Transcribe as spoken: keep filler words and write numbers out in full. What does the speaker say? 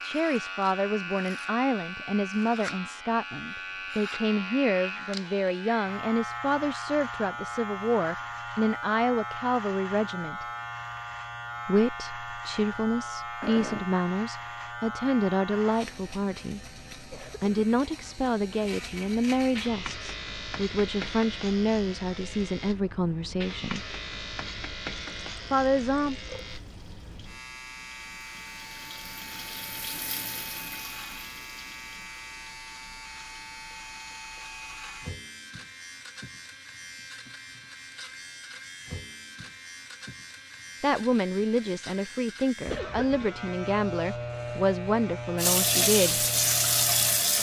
Cherry's father was born in Ireland and his mother in Scotland. They came here when very young, and his father served throughout the Civil War in an Iowa cavalry regiment. Wit, cheerfulness, decent manners attended our delightful party, and did not expel the gaiety and the merry jests with which a Frenchman knows how to season every conversation. Father Jean. That woman, religious and a free thinker, a libertine and gambler, was wonderful in all she did.